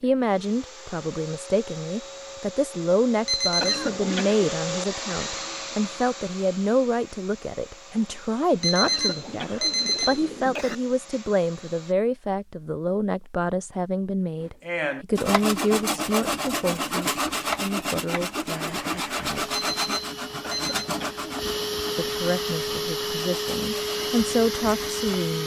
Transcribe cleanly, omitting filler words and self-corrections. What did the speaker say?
He imagined, probably mistakenly, that this low-necked bodice had been made on his account, and felt that he had no right to look at it, and tried not to look at it, but he felt that he was to blame for the very fact of the low-necked bodice having been made. And he could only hear the snort of the horses and the federal flag. The correctness of his position, and so talked serenely.